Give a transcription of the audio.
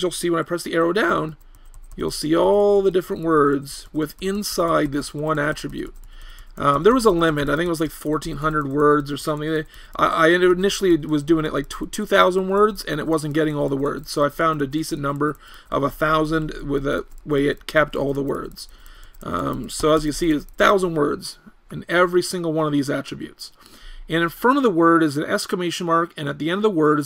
you'll see when I press the arrow down, you'll see all the different words inside this one attribute. There was a limit. I think it was like 1,400 words or something. I initially was doing it like 2,000 words, and it wasn't getting all the words. So I found a decent number of 1,000 with a way it kept all the words. So as you see, it's 1,000 words in every single one of these attributes. And in front of the word is an exclamation mark, and at the end of the word is